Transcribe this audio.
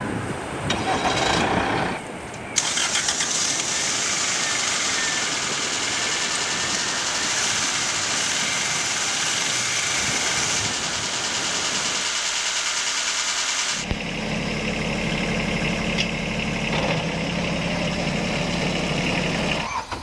(no speech)